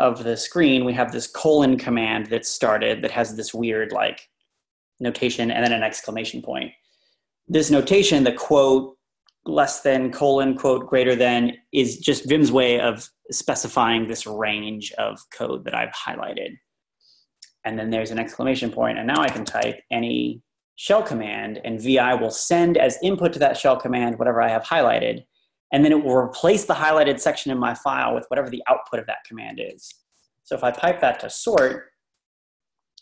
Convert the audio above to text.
of the screen, we have this colon command that's started that has this weird like notation and then an exclamation point. This notation, the quote, less than, colon, quote, greater than, is just Vim's way of specifying this range of code that I've highlighted. And then there's an exclamation point, and now I can type any shell command, and VI will send as input to that shell command whatever I have highlighted, and then it will replace the highlighted section in my file with whatever the output of that command is. So if I pipe that to sort,